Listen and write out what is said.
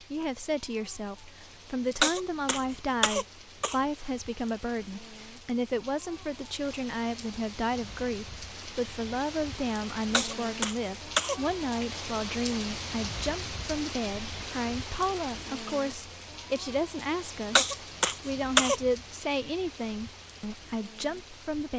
You have said to yourself, "From the time that my wife died, life has become a burden, and if it wasn't for the children I would have died of grief, but for love of them I must work and live." One night, while dreaming, I jumped from the bed, crying, "Paula!" Of course, if she doesn't ask us, we don't have to say anything. I jumped from the bed.